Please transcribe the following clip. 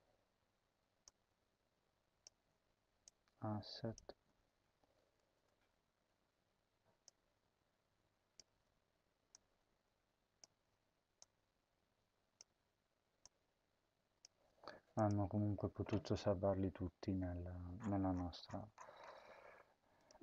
asset hanno comunque potuto salvarli tutti nella nostra